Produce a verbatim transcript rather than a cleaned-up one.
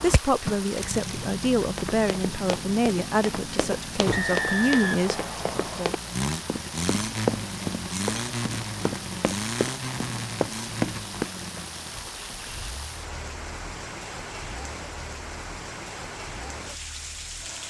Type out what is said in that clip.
This popularly accepted ideal of the bearing and paraphernalia adequate to such occasions of communion is, of course,